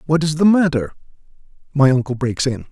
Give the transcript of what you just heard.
What is the matter?" My uncle breaks in.